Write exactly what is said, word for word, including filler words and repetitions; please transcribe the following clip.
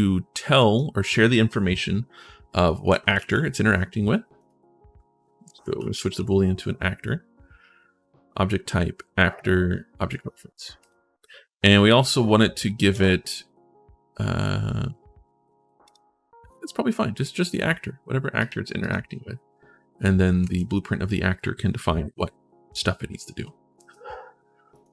to tell or share the information of what actor it's interacting with. So we'll switch the Boolean to an actor. Object type, actor, object reference. And we also want it to give it, uh, it's probably fine, just, just the actor, whatever actor it's interacting with. And then the blueprint of the actor can define what stuff it needs to do.